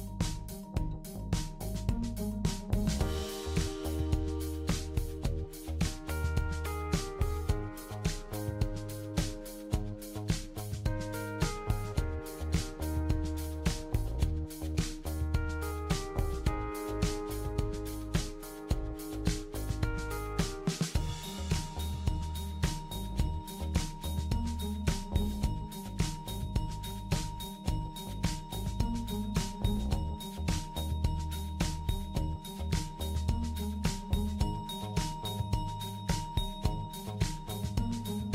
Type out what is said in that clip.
(no speech)